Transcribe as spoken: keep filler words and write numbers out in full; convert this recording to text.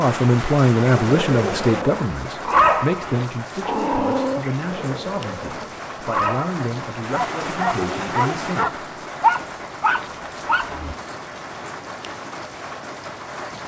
from implying an abolition of the state governments makes them constituent parts of the national sovereignty by allowing them a direct representation in the Senate.